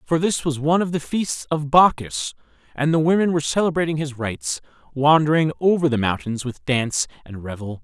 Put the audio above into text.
for this was one of the feasts of Bacchus, and the women were celebrating his rites, wandering over the mountains with dance and revel